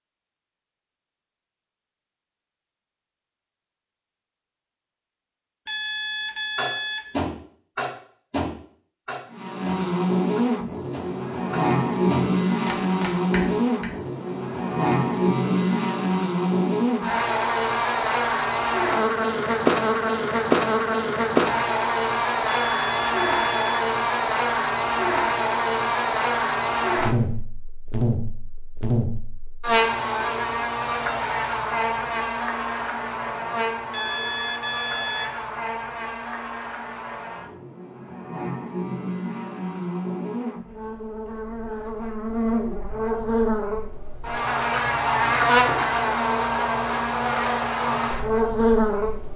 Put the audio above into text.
(no speech)